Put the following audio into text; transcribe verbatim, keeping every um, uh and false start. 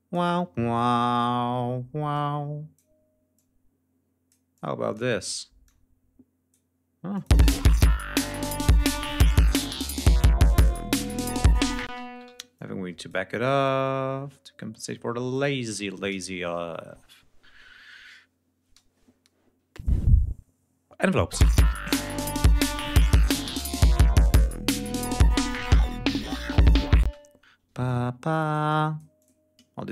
Wow, wow, wow. How about this? Huh. I think we need to back it off to compensate for the lazy, lazy off. Envelopes. Pa, pa.